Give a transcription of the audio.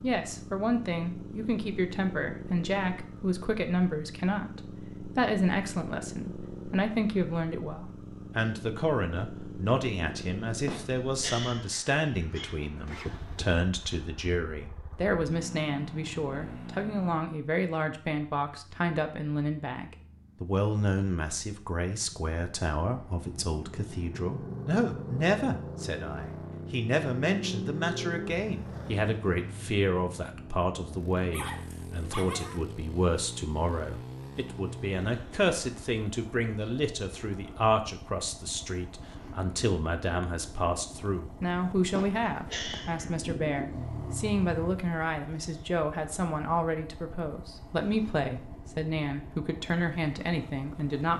Yes, for one thing, you can keep your temper, and Jack, who is quick at numbers, cannot. That is an excellent lesson, and I think you have learned it well. And the coroner, nodding at him as if there was some understanding between them, turned to the jury. There was Miss Nan, to be sure, tugging along a very large bandbox tied up in linen bag. The well-known massive grey square tower of its old cathedral. No, never, said I. He never mentioned the matter again. He had a great fear of that part of the way, and thought it would be worse tomorrow. It would be an accursed thing to bring the litter through the arch across the street until Madame has passed through. Now, who shall we have? Asked Mr. Bear, seeing by the look in her eye that Mrs. Joe had someone all ready to propose. Let me play, said Nan, who could turn her hand to anything and did not